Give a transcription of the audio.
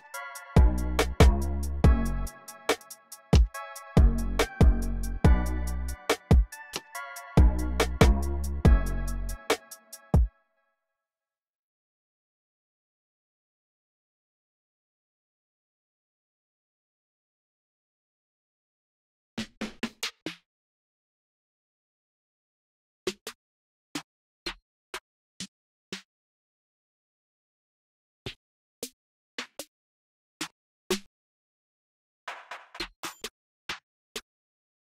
(no speech)